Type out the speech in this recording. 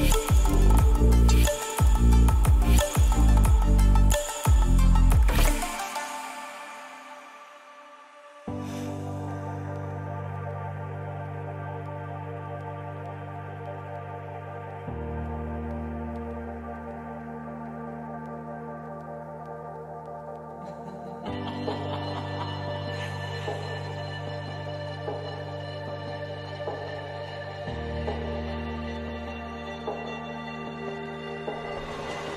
(no speech)